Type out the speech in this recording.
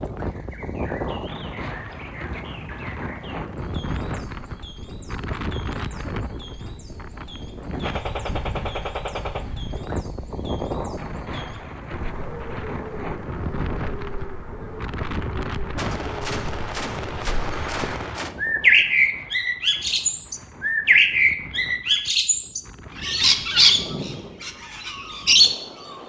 (no speech)